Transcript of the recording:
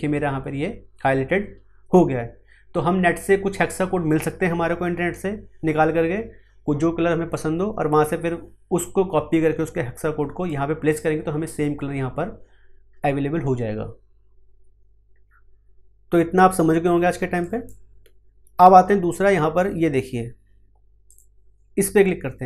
कि मेरा यहाँ पर ये हाईलाइटेड हो गया है। तो हम नेट से कुछ हेक्सा कोड मिल सकते हैं हमारे को, इंटरनेट से निकाल करके कुछ जो कलर हमें पसंद हो, और वहाँ से फिर उसको कॉपी करके उसके हेक्सा कोड को यहाँ पे प्लेस करेंगे तो हमें सेम कलर यहाँ पर अवेलेबल हो जाएगा। तो इतना आप समझ गए होंगे आज के टाइम पे। अब आते हैं दूसरा, यहाँ पर ये देखिए, इस पर क्लिक करते हैं।